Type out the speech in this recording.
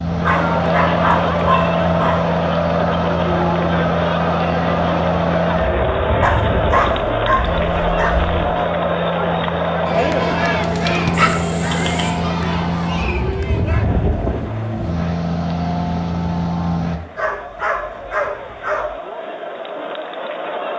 (no speech)